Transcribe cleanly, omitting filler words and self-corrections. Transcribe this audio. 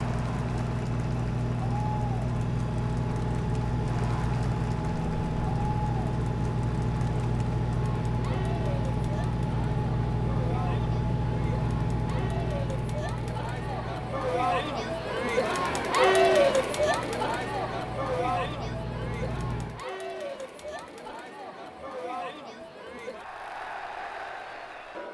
(no speech)